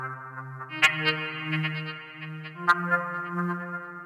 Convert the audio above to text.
(no speech)